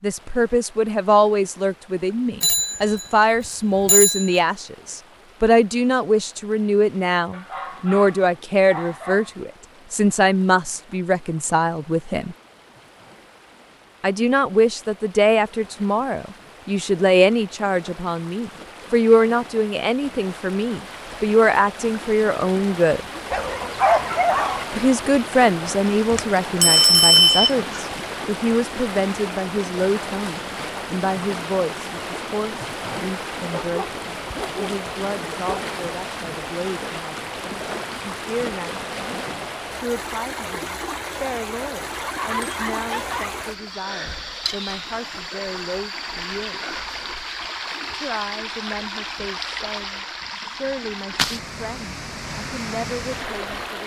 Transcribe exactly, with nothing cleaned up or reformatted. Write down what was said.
This purpose would have always lurked within me, as a fire smolders in the ashes. But I do not wish to renew it now, nor do I care to refer to it, since I must be reconciled with him. I do not wish that the day after tomorrow you should lay any charge upon me, for you are not doing anything for me, but you are acting for your own good. But his good friend was unable to recognize him by his utterance, for he was prevented by his low tone, and by his voice, which was hoarse, weak, and broken, for his blood was all stirred up by the blade he had and fear now, to reply to him, Fair Lord, I must now respect your desire, though my heart is very loath to yield. Her eyes and then her face saying, Surely, my sweet friend, I can never repay you for the